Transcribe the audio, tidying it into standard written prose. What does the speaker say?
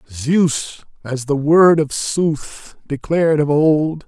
Zeus, as the word of sooth declared of old,